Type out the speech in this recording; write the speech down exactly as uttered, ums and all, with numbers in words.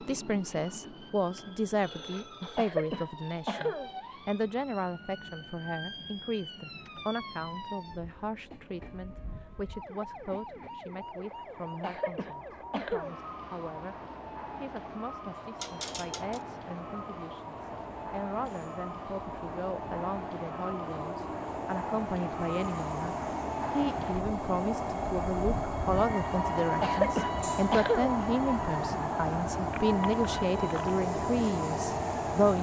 This princess was deservedly a favorite of the nation, and the general affection for her increased on account of the harsh treatment which it was thought she met with from her consort. He promised, however, his utmost assistance by aids and contributions, and rather than publicly go along with the holy wars, unaccompanied by any monarch, he even promised to overlook all other considerations and to attend him in person. Alliance had been negotiated during three years, though